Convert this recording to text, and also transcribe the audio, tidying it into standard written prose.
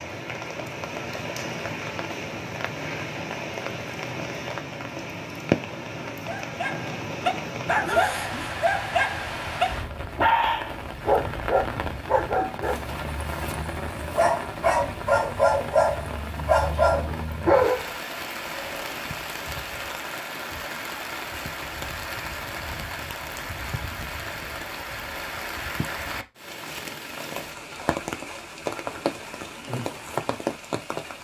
(no speech)